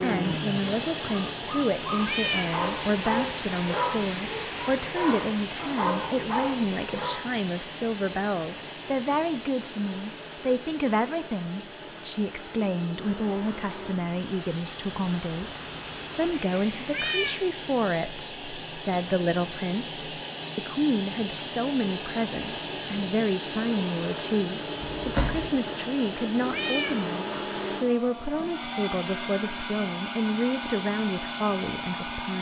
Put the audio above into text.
and when the little prince threw it into the air, or bounced it on the floor, or turned it in his hands, it rang like a chime of silver bells. "They're very good to me. They think of everything," she exclaimed with all her customary eagerness to accommodate. "Then go into the country for it," said the little prince. The queen had so many presents, and very fine they were too, but the Christmas tree could not hold them all, so they were put on a table before the throne and wreathed around with holly and with pine.